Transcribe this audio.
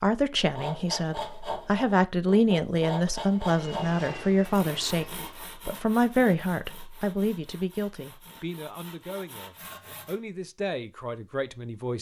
"Arthur Channing," he said, "I have acted leniently in this unpleasant matter for your father's sake, but from my very heart I believe you to be guilty." "Been undergoing it? Only this day," cried a great many voices.